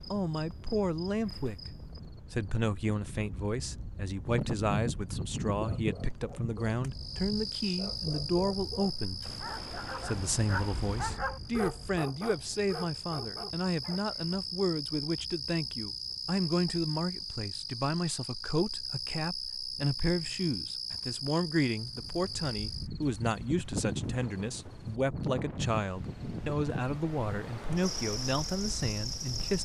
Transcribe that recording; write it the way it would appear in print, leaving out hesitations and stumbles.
"Oh, my poor Lampwick," said Pinocchio in a faint voice, as he wiped his eyes with some straw he had picked up from the ground. "Turn the key and the door will open," said the same little voice. "Dear friend, you have saved my father, and I have not enough words with which to thank you. I am going to the marketplace to buy myself a coat, a cap, and a pair of shoes." At this warm greeting, the poor tunny, who was not used to such tenderness, wept like a child. Nose out of the water, and Pinocchio knelt on the sand and kissed